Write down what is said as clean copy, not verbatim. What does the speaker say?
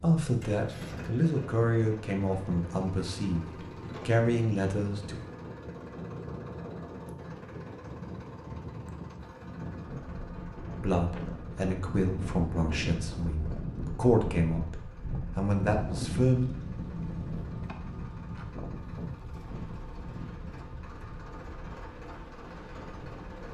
After that, the little courier came off unperceived, carrying letters to blood and a quill from Blanchette's wing. The cord came up, and when that was firm,